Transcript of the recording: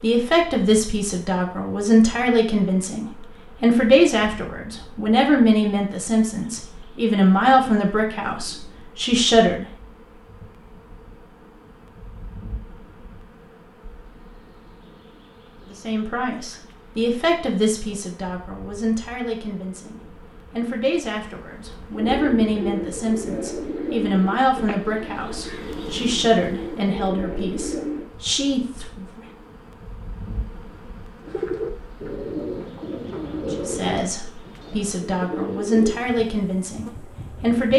The effect of this piece of doggerel was entirely convincing, and for days afterwards, whenever Minnie meant the Simpsons, even a mile from the brick house, she shuddered. The same price. The effect of this piece of doggerel was entirely convincing, and for days afterwards, whenever Minnie meant the Simpsons, even a mile from the brick house, she shuddered and held her peace. She says, piece of doggerel was entirely convincing, and for days